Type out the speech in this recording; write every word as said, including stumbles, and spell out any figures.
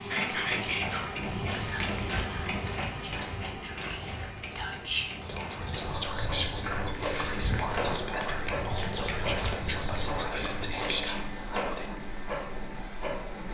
Thank you, Akito. You know life is just a dream. Touch Souls restoration is smart dispensary. Also, just lessons of destination.